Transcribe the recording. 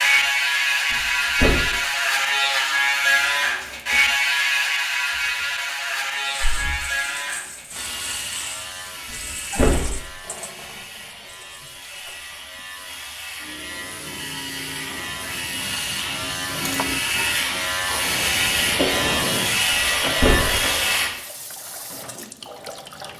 (no speech)